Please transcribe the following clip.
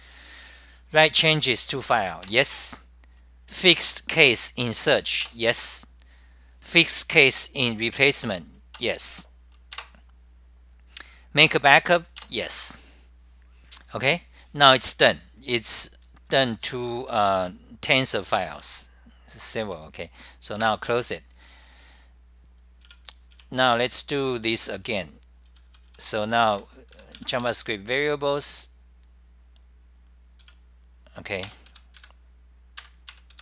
Write changes to file. Yes. Fixed case in search. Yes. Fixed case in replacement. Yes. Make a backup. Yes. Okay. Now it's done. It's done to tens of files. Several. Okay. So now close it. Now let's do this again. So now JavaScript variables. Okay.